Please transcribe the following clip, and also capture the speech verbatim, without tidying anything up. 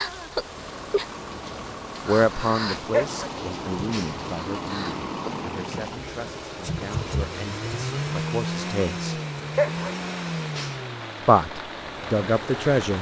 Whereupon the place was illuminated by her beauty, and her seven tresses went down to her entrance like horses' tails. Spot dug up the treasure